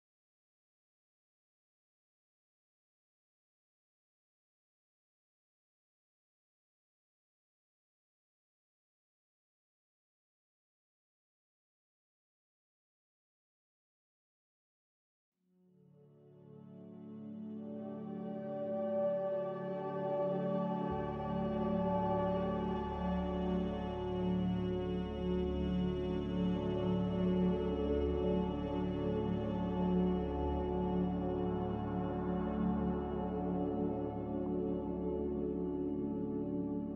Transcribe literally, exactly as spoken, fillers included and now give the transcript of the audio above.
(no speech)